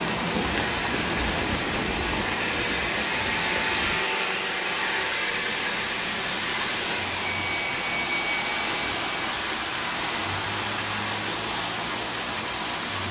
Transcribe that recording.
(no speech)